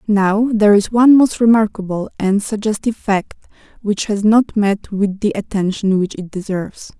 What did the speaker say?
Now, there is one most remarkable and suggestive fact which has not met with the attention which it deserves.